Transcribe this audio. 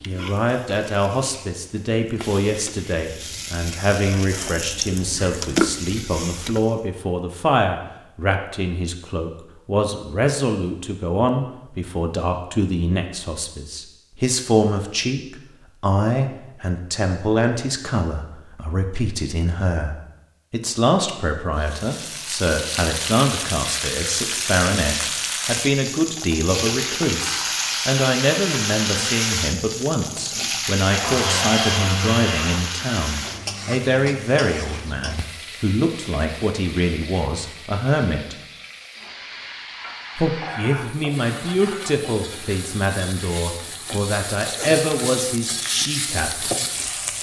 He arrived at our hospice the day before yesterday, and having refreshed himself with sleep on the floor before the fire, wrapped in his cloak, was resolute to go on before dark to the next hospice. His form of cheek, eye, and temple, and his colour are repeated in her. Its last proprietor, Sir Alexander Carstairs, 6th Baronet, had been a good deal of a recluse, and I never remember seeing him but once, when I caught sight of him driving in the town, a very, very old man, who looked like what he really was, a hermit. "Forgive me, my beautiful," pleads Madame Dor, "for that I ever was his she-cat."